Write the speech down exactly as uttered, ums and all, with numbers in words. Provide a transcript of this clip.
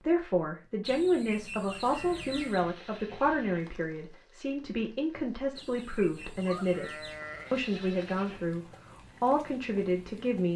Therefore, the genuineness of a fossil human relic of the Quaternary period seemed to be incontestably proved and admitted. Motions we had gone through all contributed to give me